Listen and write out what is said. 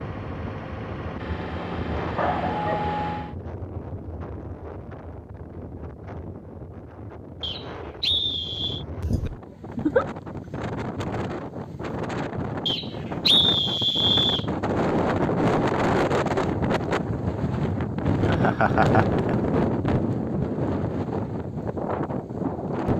(no speech)